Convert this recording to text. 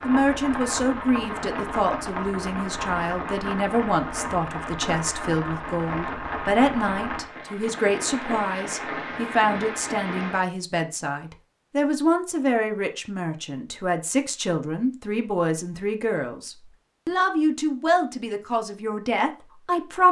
The merchant was so grieved at the thoughts of losing his child that he never once thought of the chest filled with gold. But at night, to his great surprise, he found it standing by his bedside. There was once a very rich merchant who had 6 children, 3 boys and 3 girls. "I love you too well to be the cause of your death. I promise